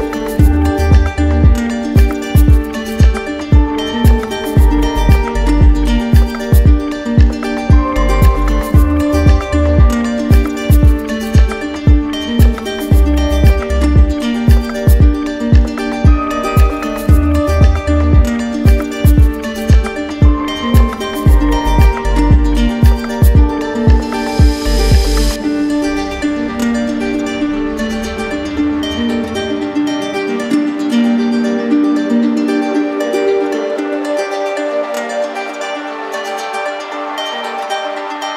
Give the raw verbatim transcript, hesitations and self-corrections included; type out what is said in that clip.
(no speech)